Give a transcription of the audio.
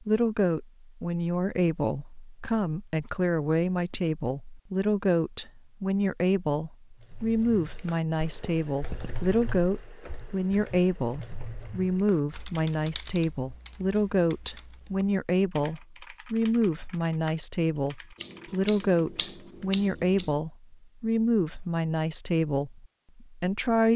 Little goat, when you are able, come and clear away my table. Little goat, when you're able, remove my nice table. Little goat, when you're able, remove my nice table. Little goat, when you're able, remove my nice table. Little goat, when you're able, remove my nice table. And try